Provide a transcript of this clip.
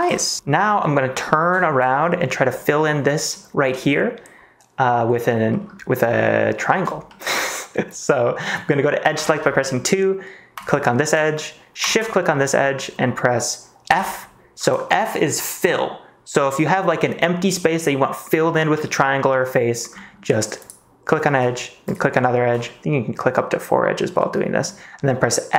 Nice. Now I'm going to turn around and try to fill in this right here with a triangle. So I'm going to go to edge select by pressing 2, click on this edge, shift click on this edge, and press F. So F is fill. So if you have like an empty space that you want filled in with a triangle or a face, just click on edge and click another edge. I think you can click up to 4 edges while doing this, and then press